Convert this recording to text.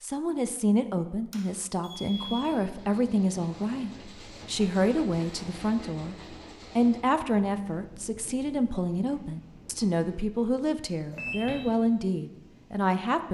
Someone has seen it open and has stopped to inquire if everything is all right. She hurried away to the front door and, after an effort, succeeded in pulling it open. To know the people who lived here very well indeed, and I have been